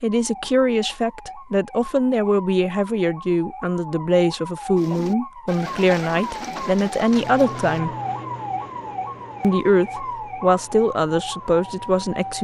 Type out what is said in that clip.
It is a curious fact that often there will be a heavier dew under the blaze of a full moon on a clear night than at any other time on the earth, while still others supposed it was an accident.